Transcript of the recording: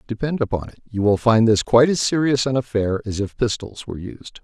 Depend upon it, you will find this quite as serious an affair as if pistols were used.